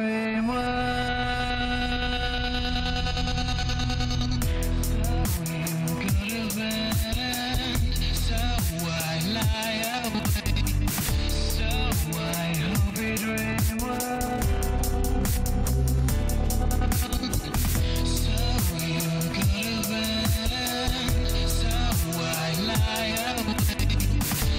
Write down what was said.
(no speech)